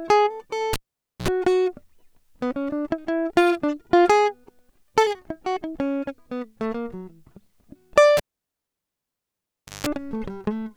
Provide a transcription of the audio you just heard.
(no speech)